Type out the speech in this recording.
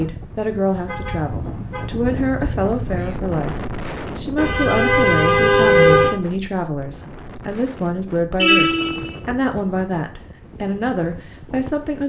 that a girl has to travel, to win her a fellow farer for life. She must go out of her way to accommodate so many travelers, and this one is lured by this, and that one by that, and another by something